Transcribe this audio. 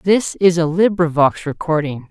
This is a LibriVox recording.